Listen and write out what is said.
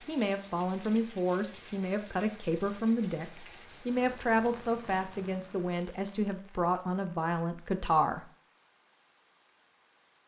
He may have fallen from his horse. He may have cut a caper from the deck. He may have traveled so fast against the wind as to have brought on a violent catarrh.